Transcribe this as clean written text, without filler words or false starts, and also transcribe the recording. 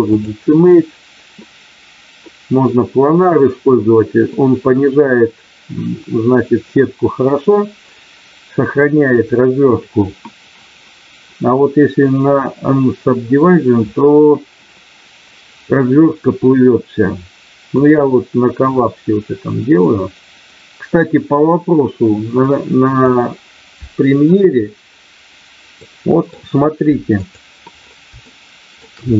Decimate. Можно планар использовать, он понижает, значит, сетку хорошо, сохраняет разверстку. А вот если на Unsubdivided, то разверстка плывет вся. Ну я вот на коллапсе вот это делаю. Кстати, по вопросу на премьере, вот смотрите,